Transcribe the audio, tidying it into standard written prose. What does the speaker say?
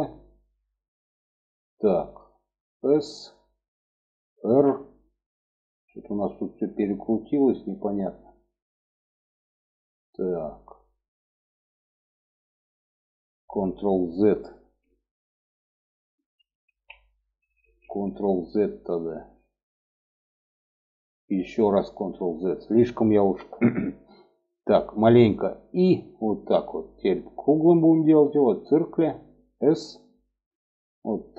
Так, S, R. Что-то у нас тут все перекрутилось, непонятно. Так. Ctrl-Z. Ctrl-Z тогда. Еще раз Ctrl-Z. Слишком я уж... Так, маленько. И вот так вот. Теперь круглым будем делать его. Циркли. S. Вот